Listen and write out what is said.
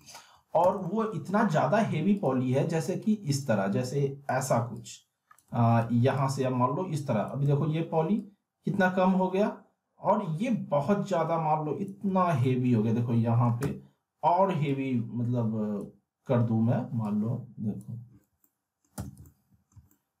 और वो इतना ज्यादा हेवी पॉली है, जैसे कि इस तरह, जैसे ऐसा कुछ यहां से अब मान लो इस तरह, अभी देखो ये पॉली कितना कम हो गया, और ये बहुत ज्यादा मान लो इतना हेवी हो गया, देखो यहाँ पे और हेवी मतलब कर दूं मैं, मान लो देखो